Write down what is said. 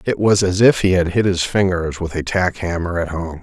It was as if he had hit his fingers with a tack hammer at home.